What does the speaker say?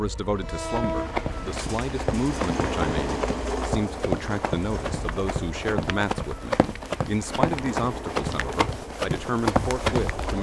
is devoted to slumber. The slightest movement which I made seemed to attract the notice of those who shared the mats with me. In spite of these obstacles, however, I determined forthwith to